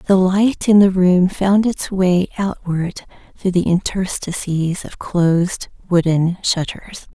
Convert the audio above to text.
The light in the room found its way outward through the interstices of closed wooden shutters.